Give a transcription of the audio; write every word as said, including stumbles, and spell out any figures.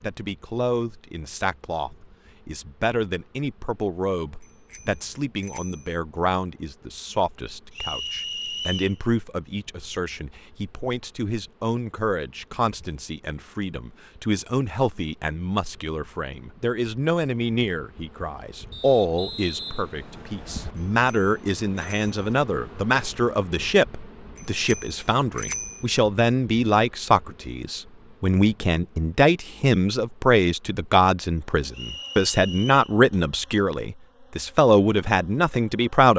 that to be clothed in sackcloth is better than any purple robe, that sleeping on the bare ground is the softest couch. And in proof of each assertion, he points to his own courage, constancy, and freedom, to his own healthy and muscular frame. There is no enemy near, he cries. All is perfect peace. Matter is in the hands of another, the master of the ship. The ship is foundering. We shall then be like Socrates, when we can indite hymns of praise to the gods in prison. This had not written obscurely. This fellow would have had nothing to be proud of.